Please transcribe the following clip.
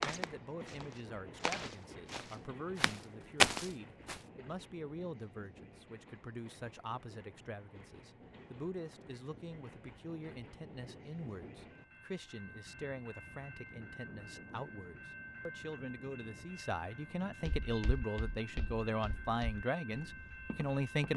Granted that both images are extravagances, are perversions of the pure creed, it must be a real divergence which could produce such opposite extravagances. The Buddhist is looking with a peculiar intentness inwards. Christian is staring with a frantic intentness outwards. For children to go to the seaside, you cannot think it illiberal that they should go there on flying dragons. You can only think it